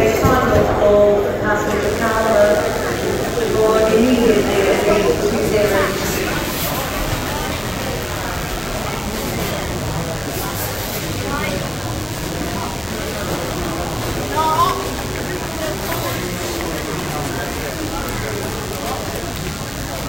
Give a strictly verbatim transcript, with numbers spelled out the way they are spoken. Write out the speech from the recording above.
(no speech)